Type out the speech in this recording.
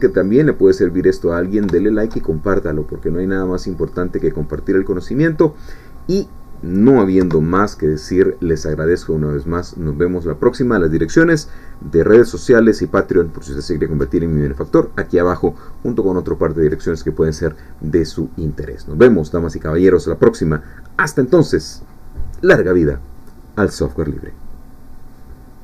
que también le puede servir esto a alguien, dele like y compártalo, porque no hay nada más importante que compartir el conocimiento. Y no habiendo más que decir, les agradezco una vez más. Nos vemos la próxima. Las direcciones de redes sociales y Patreon, por si usted se quiere convertir en mi benefactor, aquí abajo, junto con otra parte de direcciones que pueden ser de su interés. Nos vemos, damas y caballeros, la próxima. Hasta entonces, larga vida al software libre.